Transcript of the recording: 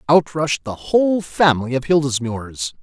outrushed the whole family of Hildesmuirs.